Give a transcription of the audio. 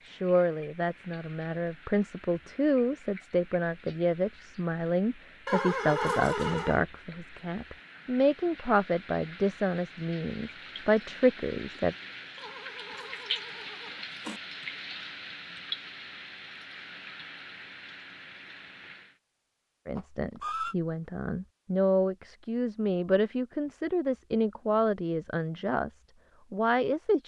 "Surely that's not a matter of principle, too," said Stepan Arkadyevitch, smiling as he felt about in the dark for his cap. "Making profit by dishonest means, by trickery," said "For instance," he went on. "No, excuse me, but if you consider this inequality as unjust, why is it